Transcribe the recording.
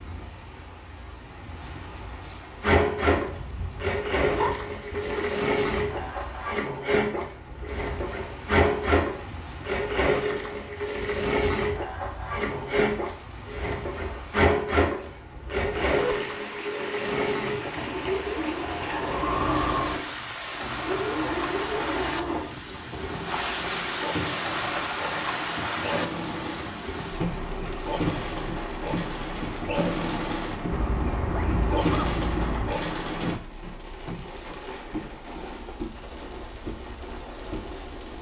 (no speech)